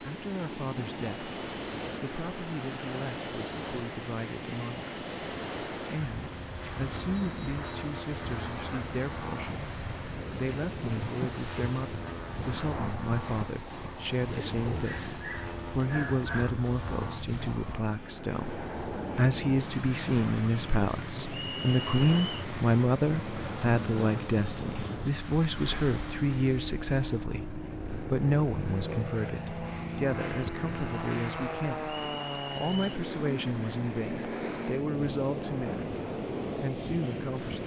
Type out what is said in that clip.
After our father's death, the property that he left was equally divided among us, and, as soon as these two sisters received their portions, they left me to live with their mother. The Sultan, my father, shared the same fate, for he was metamorphosed into a black stone, as he is to be seen in this palace, and the Queen, my mother, had the like destiny. This voice was heard 3 years successively, but no one was converted. Together as comfortably as we can. All my persuasion was in vain. They were resolved to marry, and soon accomplished